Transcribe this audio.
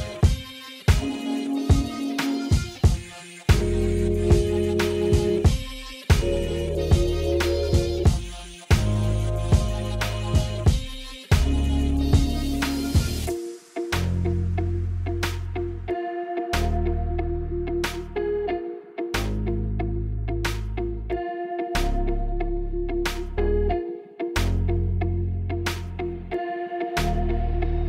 (no speech)